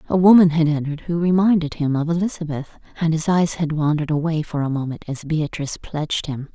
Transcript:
A woman had entered who reminded him of Elizabeth, and his eyes had wandered away for a moment as Beatrice pledged him.